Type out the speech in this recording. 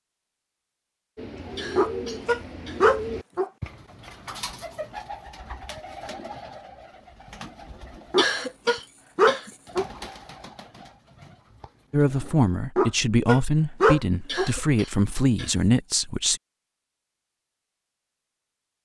Of the former, it should be often beaten to free it from fleas or nits, which